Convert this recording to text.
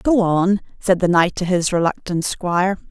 "Go on," said the knight to his reluctant squire.